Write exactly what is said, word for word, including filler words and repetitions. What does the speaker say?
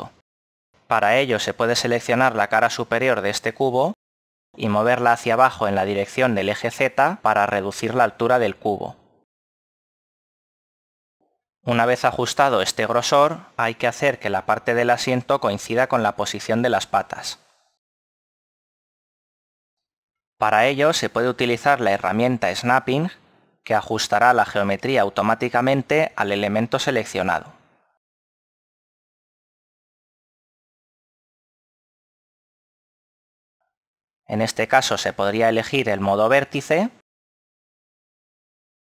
Para ello se puede seleccionar la cara superior de este cubo y moverla hacia abajo en la dirección del eje Z para reducir la altura del cubo. Una vez ajustado este grosor, hay que hacer que la parte del asiento coincida con la posición de las patas. Para ello se puede utilizar la herramienta Snapping, que ajustará la geometría automáticamente al elemento seleccionado. En este caso se podría elegir el modo vértice